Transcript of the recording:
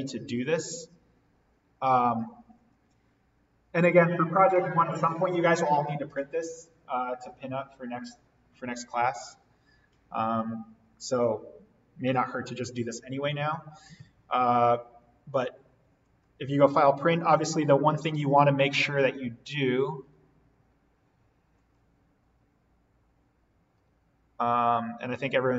to do this. And again, for project one, at some point you guys will all need to print this to pin up for next class. So it may not hurt to just do this anyway now. But if you go file print, obviously the one thing you want to make sure that you do, and I think everyone